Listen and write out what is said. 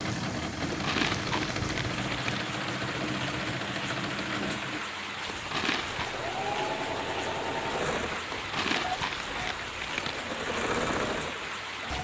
(no speech)